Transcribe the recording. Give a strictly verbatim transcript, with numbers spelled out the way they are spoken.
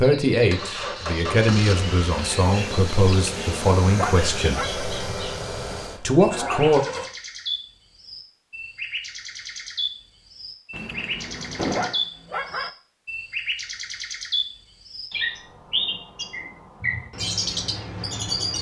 thirty-eight. The Academy of Besançon proposed the following question. To what cause...